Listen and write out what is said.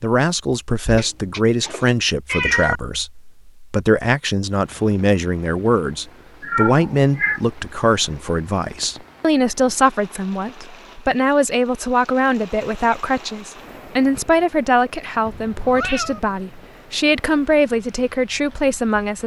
The rascals professed the greatest friendship for the trappers, but their actions not fully measuring their words, the white men looked to Carson for advice. Lena still suffered somewhat, but now was able to walk around a bit without crutches, and in spite of her delicate health and poor twisted body, she had come bravely to take her true place among us